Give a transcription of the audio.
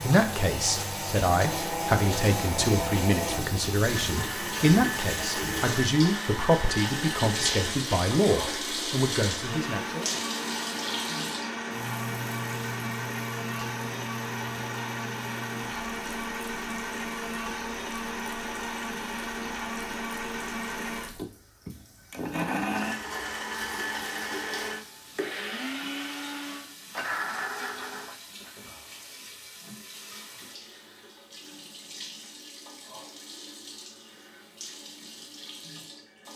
"In that case," said I, having taken 2 or 3 minutes for consideration, "in that case, I presume the property would be confiscated by law and would go to his natural..."